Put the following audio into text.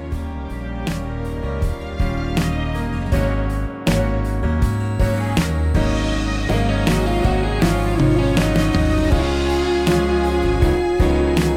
(no speech)